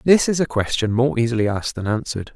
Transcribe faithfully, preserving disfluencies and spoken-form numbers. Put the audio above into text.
This is a question more easily asked than answered.